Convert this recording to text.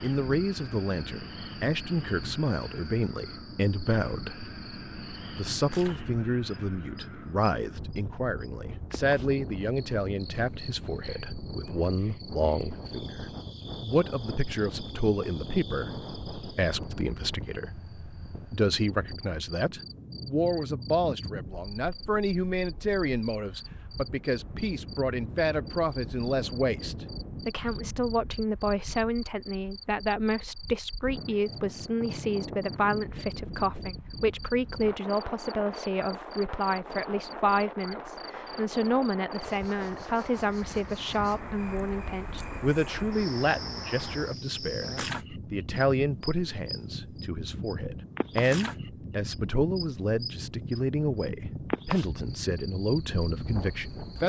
In the rays of the lantern, Ashton-Kirk smiled urbanely and bowed. The supple fingers of the mute writhed inquiringly. Sadly, the young Italian tapped his forehead with one long finger. "What of the picture of Spatola in the paper?" asked the investigator. "Does he recognize that?" "War was abolished, Reblong, not for any humanitarian motives, but because peace brought in fatter profits and less waste." The Count was still watching the boy so intently that most discreet youth was suddenly seized with a violent fit of coughing, which precluded all possibility of reply for at least 5 minutes, and Sir Norman at the same moment felt his arm receive a sharp and warning pinch. With a truly Latin gesture of despair, the Italian put his hands to his forehead, and, as Spatola was led gesticulating away, Pendleton said in a low tone of conviction,